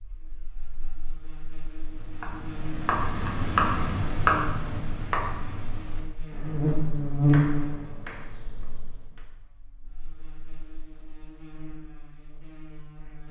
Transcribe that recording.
(no speech)